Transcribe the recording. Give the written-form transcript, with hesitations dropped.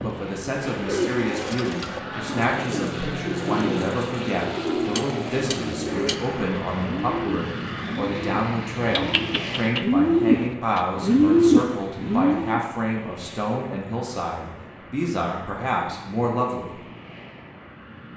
but for the sense of mysterious beauty, to snatches of pictures one will never forget, the little vistas which open on the upward or the downward trail, framed by hanging boughs or encircled by a half frame of stone and hillside, these are, perhaps, more lovely.